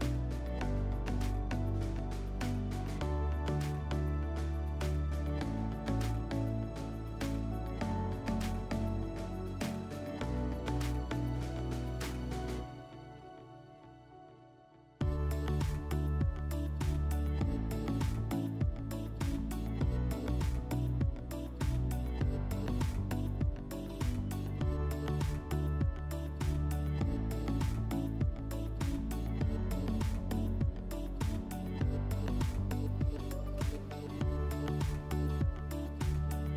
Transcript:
(no speech)